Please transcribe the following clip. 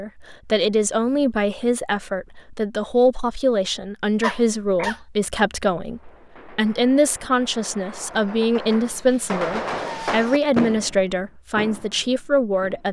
that it is only by his effort that the whole population under his rule is kept going. And in this consciousness of being indispensable, every administrator finds the chief reward of